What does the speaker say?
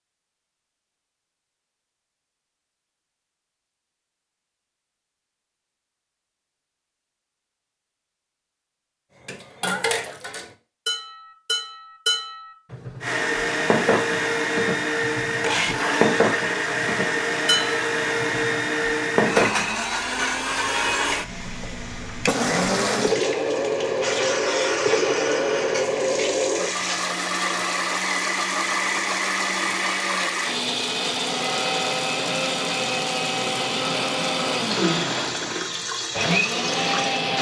(no speech)